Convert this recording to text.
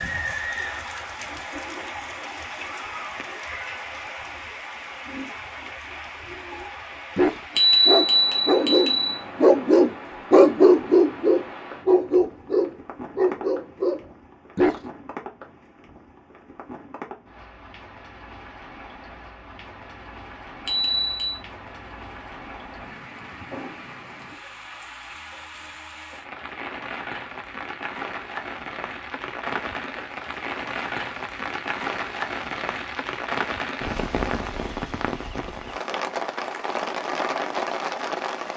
(no speech)